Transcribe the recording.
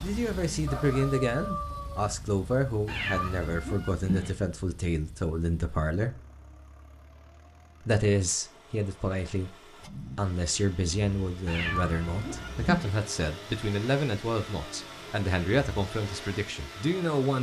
Did you ever see the brigand again? Asked Clover, who had never forgotten the eventful tale told in the parlor. That is, he added politely, unless you're busy and would rather not. The captain had said between 11 and 12 knots, and the Henrietta confirmed his prediction. Do you know one